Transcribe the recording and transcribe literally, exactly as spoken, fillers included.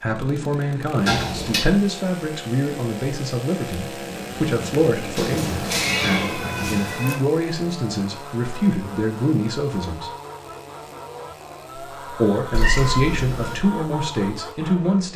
Happily for mankind, stupendous fabrics reared on the basis of liberty, which have flourished for ages, and, in a few glorious instances, refuted their gloomy sophisms. Or an association of two or more states into one state,